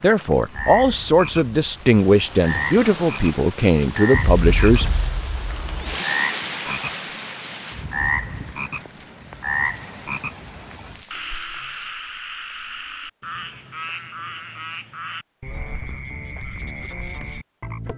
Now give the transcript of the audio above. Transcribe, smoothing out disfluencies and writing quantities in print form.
Therefore, all sorts of distinguished and beautiful people came to the publishers